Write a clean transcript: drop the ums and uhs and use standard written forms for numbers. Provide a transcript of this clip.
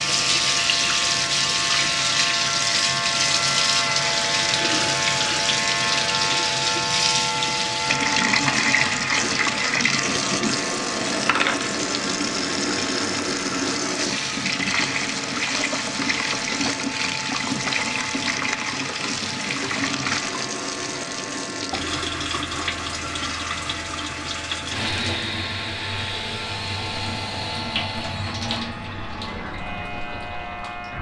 (no speech)